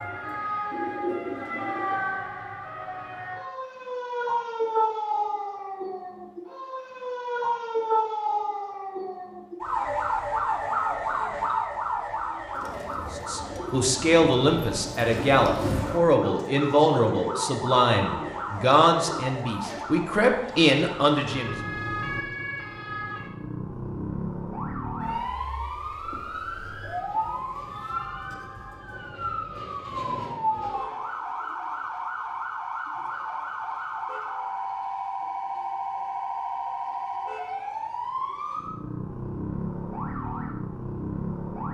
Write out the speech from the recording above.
Who scaled Olympus at a gallop, horrible, invulnerable, sublime, gods and beasts. We crept in under Jim's.